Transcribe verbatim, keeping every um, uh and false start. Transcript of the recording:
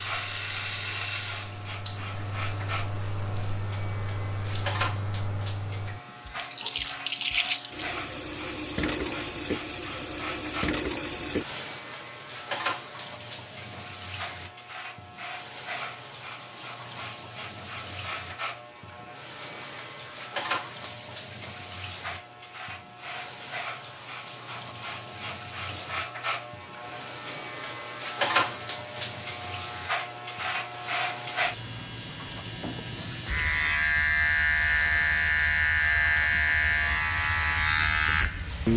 (no speech)